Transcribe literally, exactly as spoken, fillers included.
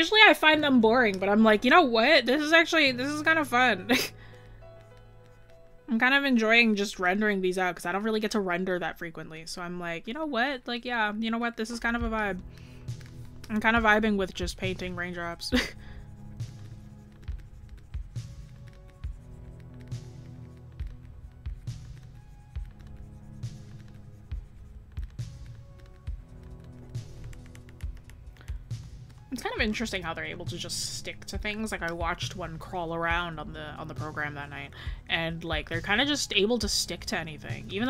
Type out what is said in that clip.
Usually I find them boring, but I'm like, you know what? This is actually, this is kind of fun. I'm kind of enjoying just rendering these out because I don't really get to render that frequently. So I'm like, you know what? Like, yeah, you know what? This is kind of a vibe. I'm kind of vibing with just painting raindrops. It's kind of interesting how they're able to just stick to things. Like I watched one crawl around on the on the program that night, and like they're kind of just able to stick to anything, even though